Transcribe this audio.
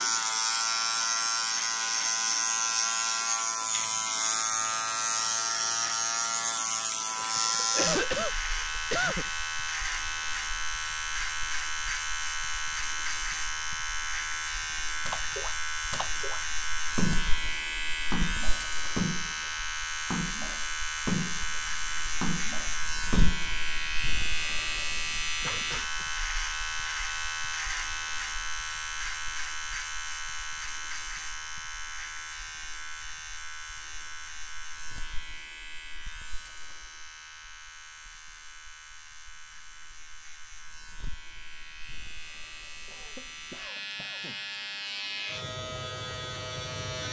(no speech)